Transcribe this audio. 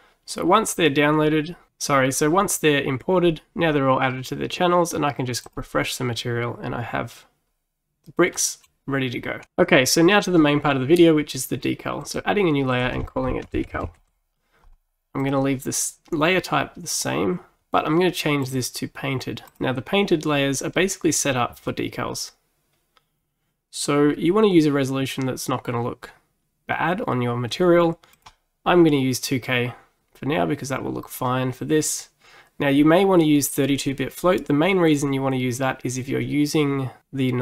So once they're imported, now they're all added to the channels, and I can just refresh the material and I have the bricks ready to go. Okay, so now to the main part of the video, which is the decal. So adding a new layer and calling it decal. I'm going to leave this layer type the same, but I'm going to change this to painted. Now the painted layers are basically set up for decals. So you want to use a resolution that's not going to look bad on your material. I'm going to use 2K for now because that will look fine for this. Now you may want to use 32-bit float. The main reason you want to use that is if you're using the